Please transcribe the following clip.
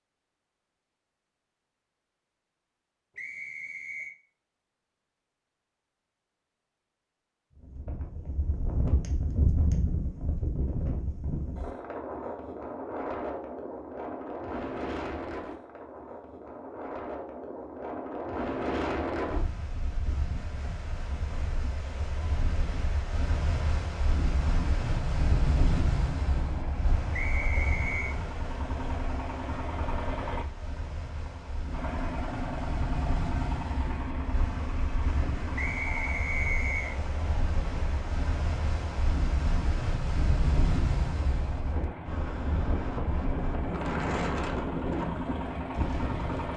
(no speech)